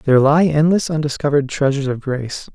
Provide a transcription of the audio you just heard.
There lie endless undiscovered treasures of grace,